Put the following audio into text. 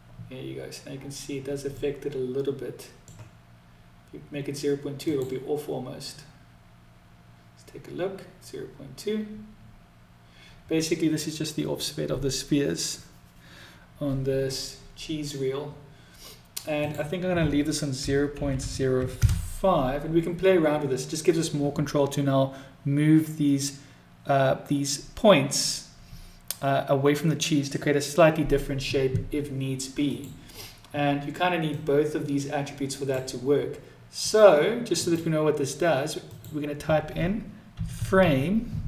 Okay, you guys, now you can see it does affect it a little bit. If you make it 0.2, it'll be off almost. Let's take a look, 0.2. Basically, this is just the offset of the spheres on this cheese reel. And I think I'm going to leave this on 0.05, and we can play around with this. It just gives us more control to now move these points away from the cheese to create a slightly different shape if needs be. And you kind of need both of these attributes for that to work. So just so that we know what this does, we're going to type in frame